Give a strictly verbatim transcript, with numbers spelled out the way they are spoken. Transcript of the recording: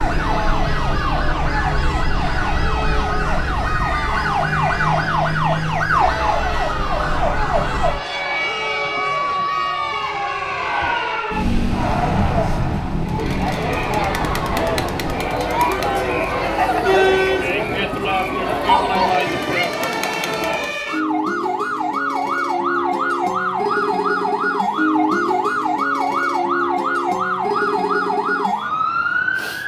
(no speech)